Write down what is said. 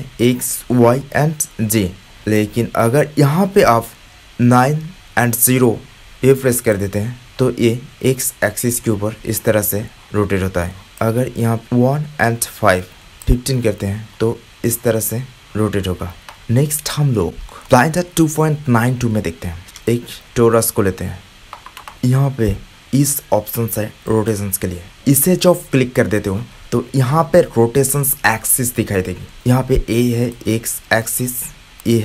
x, y and z। लेकिन अगर यहाँ पे आप 9 and 0 ये प्रेस कर देते हैं तो ये x एक्सिस के ऊपर इस तरह से रोटेट होता है। अगर यहाँ 1 and 5 15 करते हैं तो इस तरह से रोटेट होगा। नेक्स्ट हम लोग ब्लाइंडर 2.92 में देखते हैं। एक टोरस को लेते हैं, यहाँ पे इस ऑप्शन है रोटेशंस के लिए। इसे जब क्लिक कर देते हो तो यहाँ पे रोटेशंस एक्सिस दिखाई देगी। यहाँ पे ए है एक्स एक्सिस,